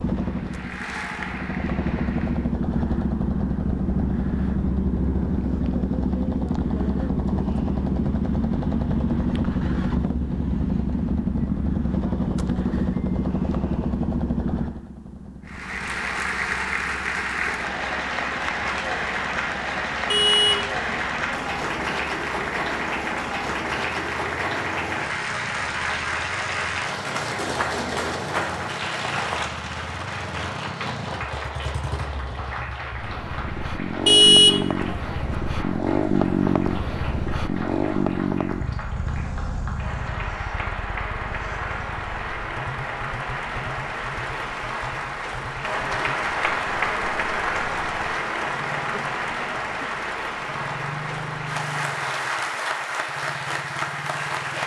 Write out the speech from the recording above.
(no speech)